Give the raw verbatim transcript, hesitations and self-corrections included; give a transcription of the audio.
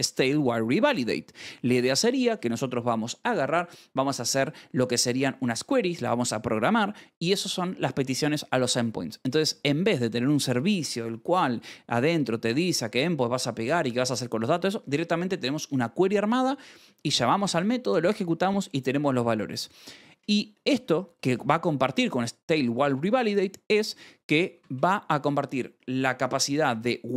statewide revalidate. La idea sería que nosotros vamos a agarrar, vamos a hacer lo que serían unas queries, las vamos a programar y eso son las peticiones a los endpoints. Entonces, en vez de tener un servicio el cual adentro te dice a qué endpoint vas a pegar y qué vas a hacer con los datos, eso, directamente tenemos una query armada y llamamos al método, lo ejecutamos y tenemos los valores. Y esto que va a compartir con statewide revalidate es que va a compartir la capacidad de